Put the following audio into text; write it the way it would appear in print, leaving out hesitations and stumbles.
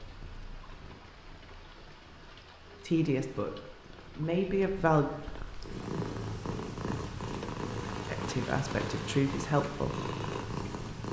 tedious but maybe a validative aspect of truth is helpful.